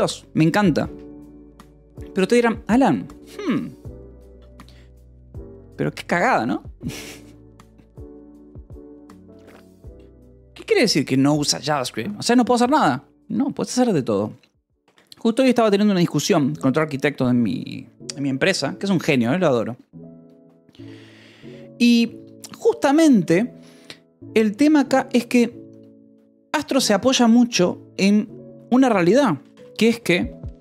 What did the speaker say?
Me encanta. Pero ustedes dirán, Alan, pero qué cagada, ¿no? ¿Qué quiere decir que no usa JavaScript? O sea, no puedo hacer nada. No, puedes hacer de todo. Justo hoy estaba teniendo una discusión con otro arquitecto de mi empresa, que es un genio, lo adoro. Y justamente el tema acá es que Astro se apoya mucho en una realidad, que es que